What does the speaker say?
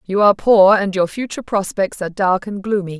You are poor and your future prospects are dark and gloomy.